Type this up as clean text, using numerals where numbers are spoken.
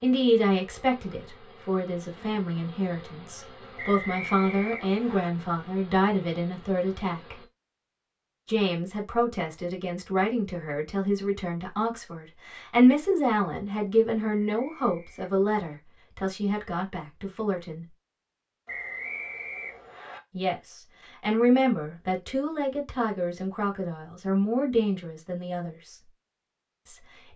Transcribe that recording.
Indeed, I expected it, for it is a family inheritance. Both my father and grandfather died of it in a third attack." James had protested against writing to her till his return to Oxford, and Mrs. Allen had given her no hopes of a letter till she had got back to Fullerton. "Yes, and remember that two-legged tigers and crocodiles are more dangerous than the others.